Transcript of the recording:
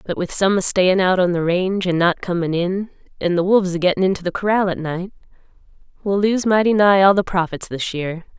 But with some staying out on the range and not coming in, and the wolves getting into the corral at night, we'll lose mighty nigh all the profits this year,